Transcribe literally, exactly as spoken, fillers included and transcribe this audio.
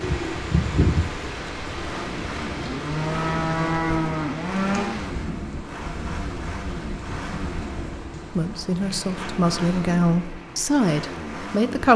Once in her soft muslin gown, sighed, made the colour